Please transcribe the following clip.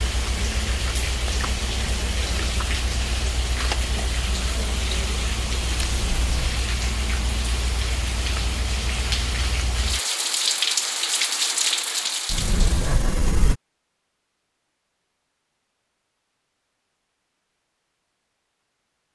(no speech)